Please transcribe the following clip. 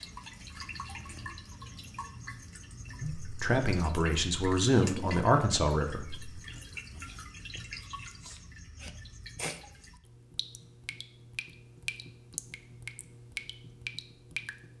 Trapping operations were resumed on the Arkansas River.